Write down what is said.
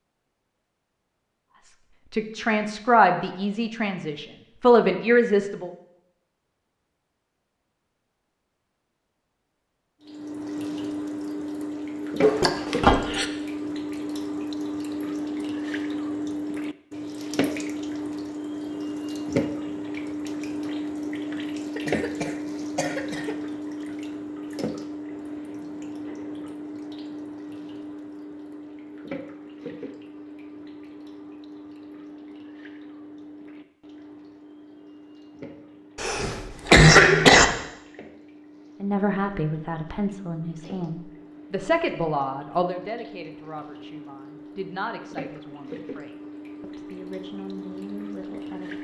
to transcribe the easy transition, full of an irresistible never happy without a pencil in his hand. The second ballade, although dedicated to Robert Schumann, did not excite his warmth of praise. What's the original name? Little